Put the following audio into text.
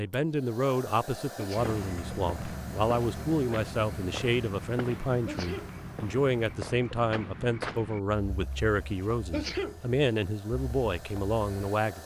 A bend in the road opposite the water lily swamp, while I was cooling myself in the shade of a friendly pine tree, enjoying at the same time a fence overrun with Cherokee roses, a man and his little boy came along in a wagon.